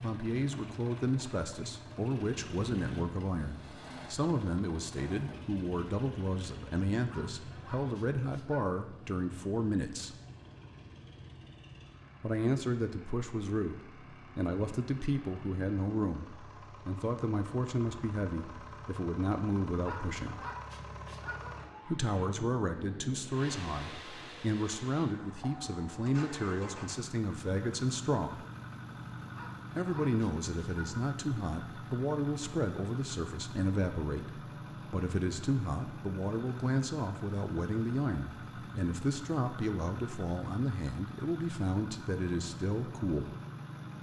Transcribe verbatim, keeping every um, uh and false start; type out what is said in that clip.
Pompiers were clothed in asbestos, over which was a network of iron. Some of them, it was stated, who wore double gloves of amianthus, held a red-hot bar during four minutes. But I answered that the push was rude, and I left it to people who had no room, and thought that my fortune must be heavy if it would not move without pushing. Two towers were erected two stories high, and were surrounded with heaps of inflamed materials consisting of faggots and straw. Everybody knows that if it is not too hot, the water will spread over the surface and evaporate. But if it is too hot, the water will glance off without wetting the iron. And if this drop be allowed to fall on the hand, it will be found that it is still cool.